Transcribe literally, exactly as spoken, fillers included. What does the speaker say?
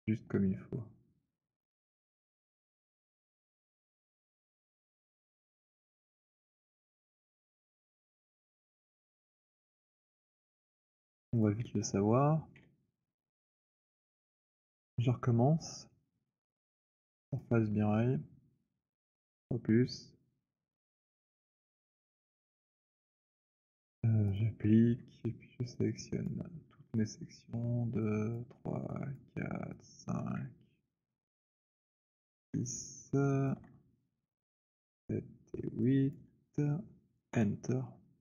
Juste comme il faut. On va vite le savoir. Je recommence. Surface bien rail. Plus. Euh, J'applique et puis je sélectionne toutes mes sections. deux, trois, quatre, cinq, six, sept et huit. Enter.